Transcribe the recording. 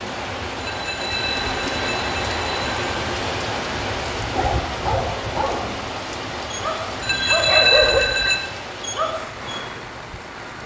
(no speech)